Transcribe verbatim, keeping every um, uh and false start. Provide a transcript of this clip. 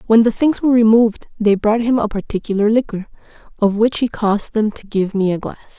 When the things were removed, they brought him a particular liquor, of which he caused them to give me a glass.